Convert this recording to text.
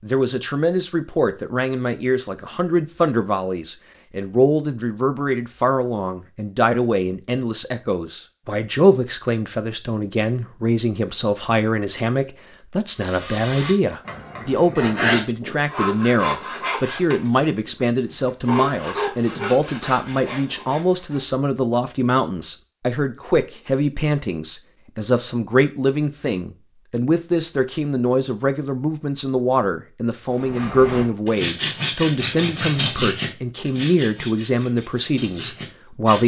There was a tremendous report that rang in my ears like 100 thunder volleys, and rolled and reverberated far along, and died away in endless echoes. "By Jove," exclaimed Featherstone again, raising himself higher in his hammock, "that's not a bad idea." The opening had been contracted and narrow, but here it might have expanded itself to miles, and its vaulted top might reach almost to the summit of the lofty mountains. I heard quick, heavy pantings, as of some great living thing, and with this there came the noise of regular movements in the water, and the foaming and gurgling of waves. Stone descended from his perch, and came near to examine the proceedings, while the